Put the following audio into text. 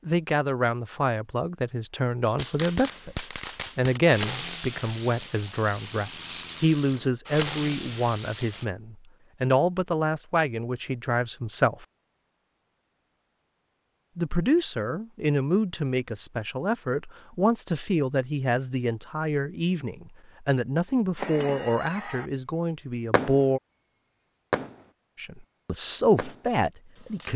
they gather round the fire plug that is turned on for their benefit, and again become wet as drowned rats. He loses every one of his men, and all but the last wagon, which he drives himself. The producer, in a mood to make a special effort, wants to feel that he has the entire evening, and that nothing before or after is going to be a bore. Was so fat that he